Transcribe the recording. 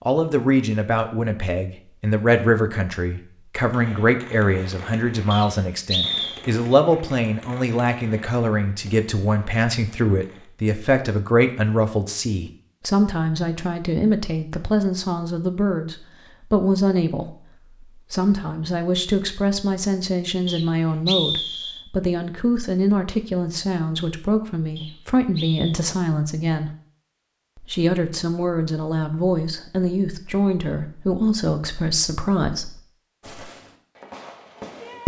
All of the region about Winnipeg in the Red River Country, covering great areas of hundreds of miles in extent, is a level plain only lacking the coloring to give to one passing through it the effect of a great unruffled sea. Sometimes I tried to imitate the pleasant songs of the birds, but was unable. Sometimes I wished to express my sensations in my own mode, but the uncouth and inarticulate sounds which broke from me frightened me into silence again. She uttered some words in a loud voice, and the youth joined her, who also expressed surprise.